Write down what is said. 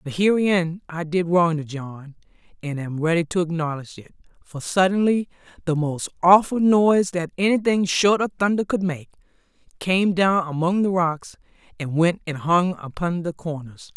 But herein I did wrong to John, and am ready to acknowledge it. For suddenly the most awful noise that anything short of thunder could make came down among the rocks, and went and hung upon the corners.